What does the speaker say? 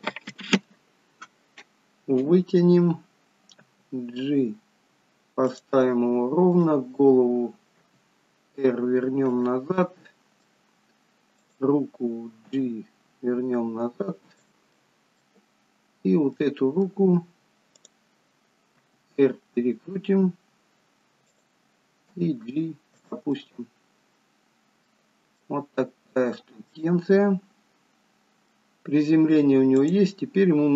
Вытянем G, поставим его ровно, голову R вернем назад, руку G вернем назад, и вот эту руку R перекрутим и G опустим. Вот такая штукенция. Приземление у него есть. Теперь ему